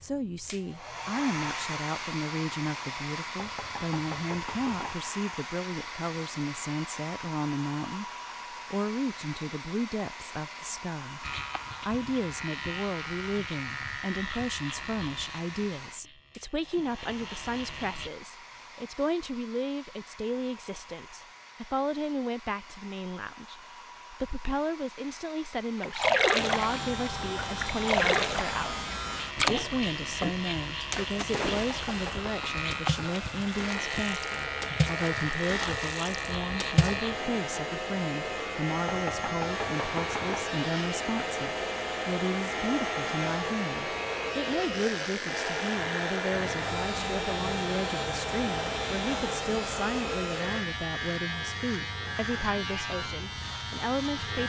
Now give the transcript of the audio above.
So you see, I am not shut out from the region of the beautiful, though my hand cannot perceive the brilliant colors in the sunset or on the mountain, or reach into the blue depths of the sky. Ideas make the world we live in, and impressions furnish ideas. It's waking up under the sun's presses. It's going to relive its daily existence. I followed him and went back to the main lounge. The propeller was instantly set in motion, and the log gave our speed as 20 miles per hour. This wind is so known because it blows from the direction of the Chinook Indians' country. Although compared with the life-warm, noble face of a friend, the marble is cold, impulseless, and unresponsive. Yet it is beautiful to my hand. It made little difference to him whether there was a dry strip along the edge of the stream, where he could still silently along without wetting his feet. Every part of this ocean, an element fatally